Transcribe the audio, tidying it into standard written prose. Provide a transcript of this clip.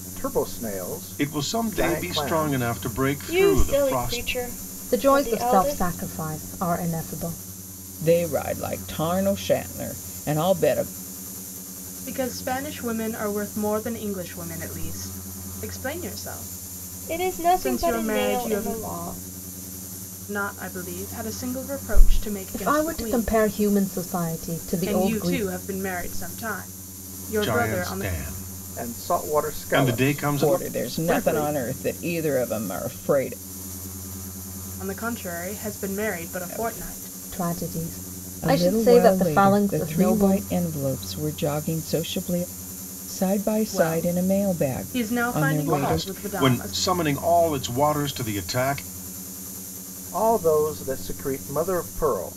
turbo snails. It will someday be strong enough to break through the frost. Creature. The joys of self-sacrifice are ineffable. They ride like Tarn O'Shanter, and I'll bet a... Because Spanish women are worth more than English women, at least. Explain yourself. It is nothing but a nail in the law. Not, I believe, had a single reproach to make against the Queen. If I were to compare human society to the old Greek... And you too have been married some time. Your brother on the... And saltwater scallops. And the day comes... There's nothing on earth that either of them are afraid of. On the contrary, has been married but a fortnight. Tragedies. I should say that the phalanx of three white envelopes were jogging sociably side by side in a mailbag. He is now finding fault with Madame when summoning all its waters to the attack. All those that secrete mother of pearl